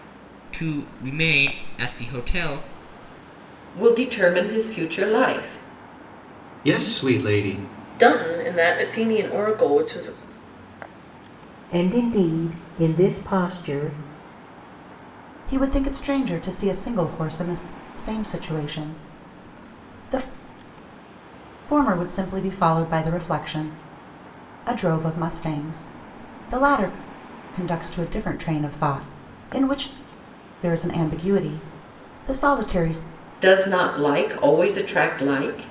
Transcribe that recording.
to remain at the hotel will determine his future life. Yes, sweet lady. Done in that Athenian oracle which was... And indeed, in this posture, he would think it stranger to see a single horse in the same situation. The former would simply be followed by the reflection, a drove of mustangs. The latter conducts to a different train of thought, in which there is an ambiguity. The solitary does not like always attract like.